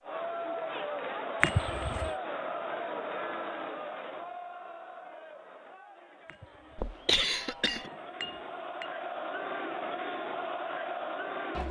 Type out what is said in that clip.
(no speech)